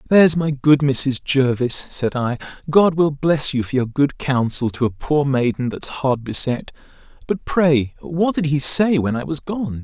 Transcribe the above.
"There's my good Mrs. Jervis," said I. "God will bless you for your good counsel to a poor maiden that's hard beset. But pray, what did he say when I was gone?"